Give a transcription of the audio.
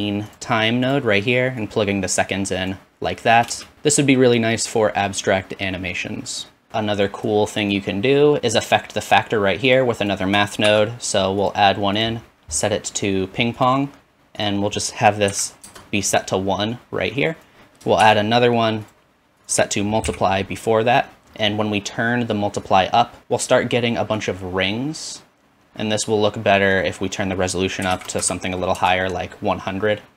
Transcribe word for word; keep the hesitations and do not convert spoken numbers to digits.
time node right here and plugging the seconds in like that. This would be really nice for abstract animations. Another cool thing you can do is affect the factor right here with another math node. So we'll add one in, set it to ping pong, and we'll just have this be set to one right here. We'll add another one set to multiply before that. And when we turn the multiply up, we'll start getting a bunch of rings. And this will look better if we turn the resolution up to something a little higher, like one hundred.